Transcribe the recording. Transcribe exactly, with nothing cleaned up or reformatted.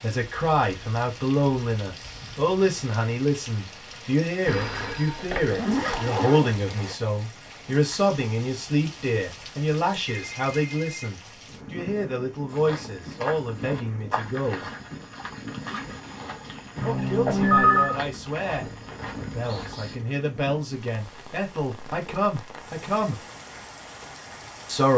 There's a cry from out the loneliness. Oh listen, honey, listen. Do you hear it? Do you fear it? You're holding of me so. You're a sobbing in your sleep, dear, and your lashes, how they glisten. Do you hear the little voices, all a begging me to go? Oh, guilty, my lord, I swear. The bells, I can hear the bells again. Ethel, I come, I come. Sorrow